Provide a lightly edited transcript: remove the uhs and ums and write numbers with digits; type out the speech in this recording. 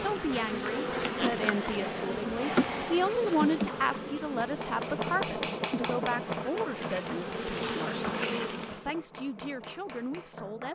"Don't be angry," said Anthea soothingly. "We only wanted to ask you to let us have the carpet to go back for," said Mrs. Parsons. "Thanks to you dear children, we've sold